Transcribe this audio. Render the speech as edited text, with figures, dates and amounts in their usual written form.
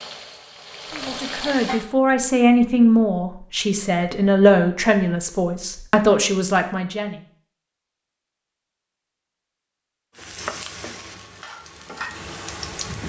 "What occurred before I say anything more?" she said in a low, tremulous voice. I thought she was like my Jenny.